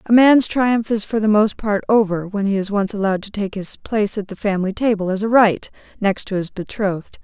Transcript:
A man's triumph is for the most part over when he is once allowed to take his place at the family table as a right, next to his betrothed.